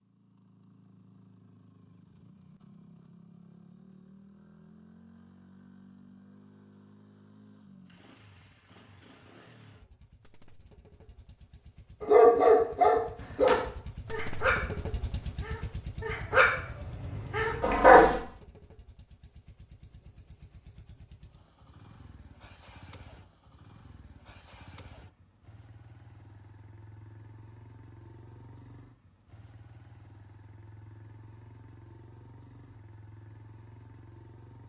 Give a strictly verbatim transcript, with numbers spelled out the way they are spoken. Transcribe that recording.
(no speech)